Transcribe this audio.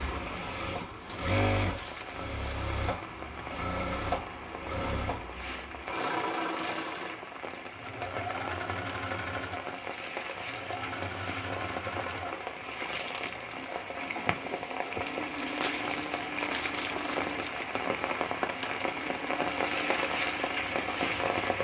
(no speech)